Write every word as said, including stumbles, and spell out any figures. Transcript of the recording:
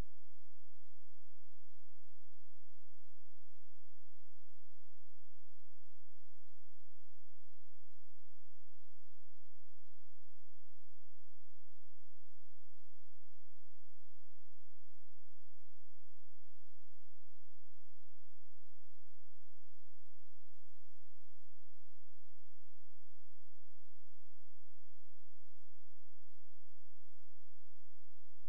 (no speech)